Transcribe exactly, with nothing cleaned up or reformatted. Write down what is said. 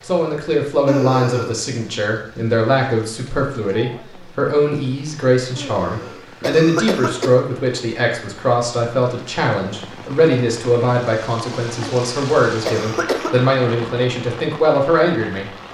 So in the clear flowing lines of the signature, in their lack of superfluity, her own ease, grace, and charm, and in the deeper stroke with which the X was crossed, I felt a challenge, a readiness to abide by consequences once her word was given, then my own inclination to think well of her angered me.